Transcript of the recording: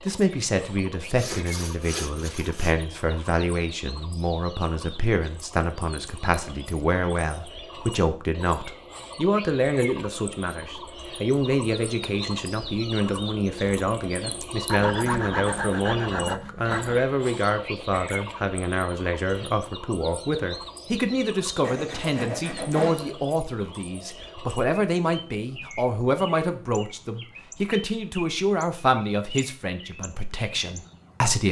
This may be said to be a defect in an individual if he depends for his valuation more upon his appearance than upon his capacity to wear well, which Oak did not. You ought to learn a little of such matters. A young lady of education should not be ignorant of money affairs altogether. Miss Melbury went out for a morning walk, and her ever regardful father, having an hour's leisure, offered to walk with her. He could neither discover the tendency nor the author of these, but whatever they might be, or whoever might have broached them, he continued to assure our family of his friendship and protection. As it is,